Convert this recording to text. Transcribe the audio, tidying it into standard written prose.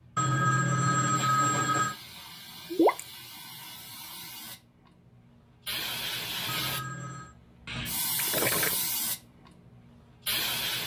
(no speech)